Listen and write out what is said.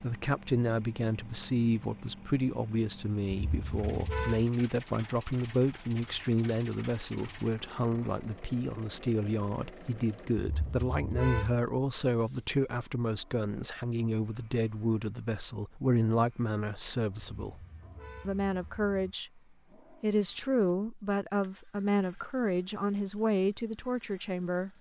The captain now began to perceive what was pretty obvious to me before, namely that by dropping the boat from the extreme end of the vessel, where it hung like the pea on the steel yard, he did good. The lightening her also of the 2 aftermost guns hanging over the dead wood of the vessel were in like manner serviceable. A man of courage, it is true, but of a man of courage on his way to the torture chamber.